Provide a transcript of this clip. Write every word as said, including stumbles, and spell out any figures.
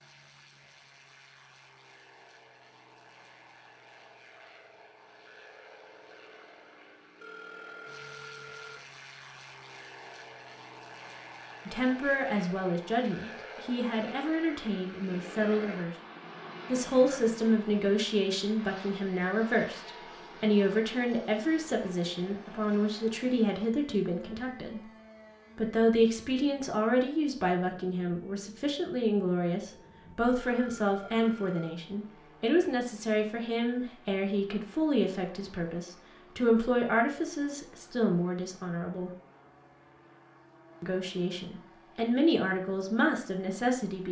Temper as well as judgment he had ever entertained a most settled aversion. This whole system of negotiation Buckingham now reversed, and he overturned every supposition upon which the treaty had hitherto been conducted. But though the expedients already used by Buckingham were sufficiently inglorious, both for himself and for the nation, it was necessary for him, ere he could fully effect his purpose, to employ artifices still more dishonorable. Negotiation, and many articles must of necessity be